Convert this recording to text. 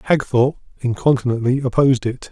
Hagthorpe incontinently opposed it.